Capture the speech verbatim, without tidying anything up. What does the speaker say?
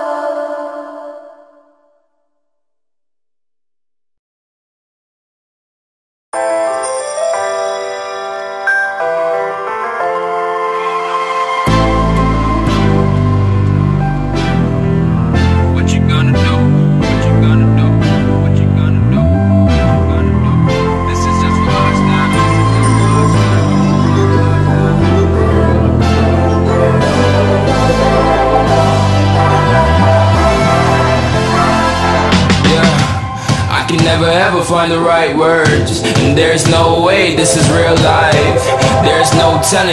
Never ever find the right words, and there's no way this is real life. There's no telling